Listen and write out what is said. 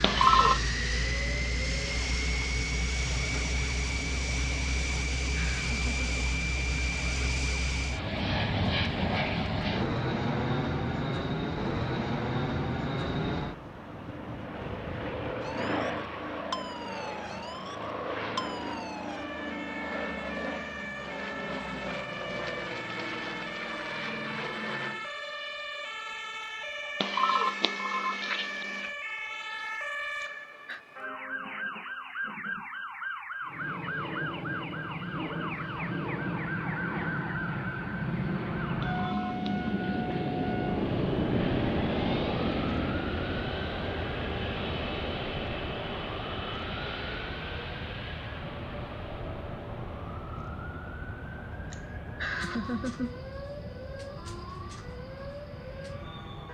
(no speech)